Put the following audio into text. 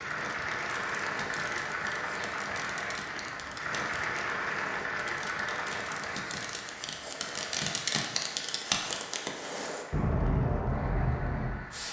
(no speech)